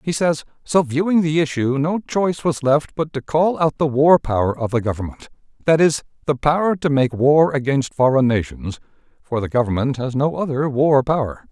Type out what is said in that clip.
He says, so viewing the issue, no choice was left but to call out the war power of the government. That is, the power to make war against foreign nations, for the government has no other war power.